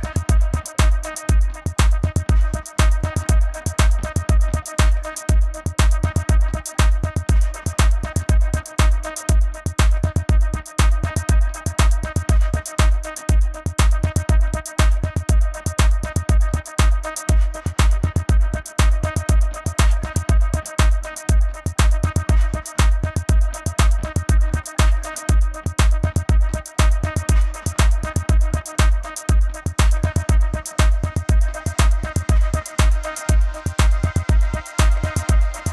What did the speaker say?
(no speech)